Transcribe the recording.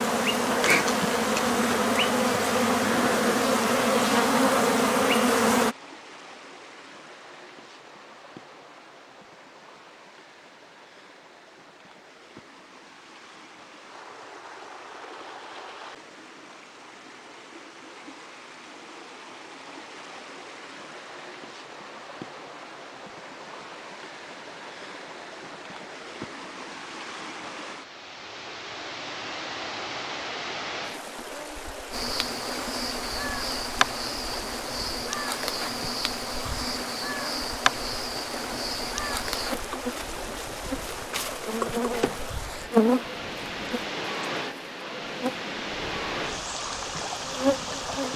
(no speech)